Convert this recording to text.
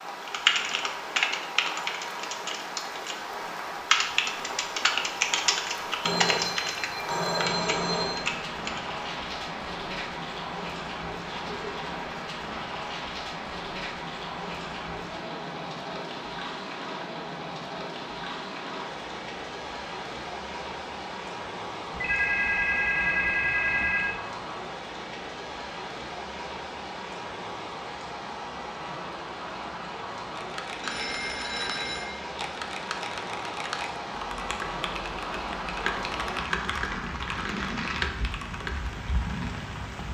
(no speech)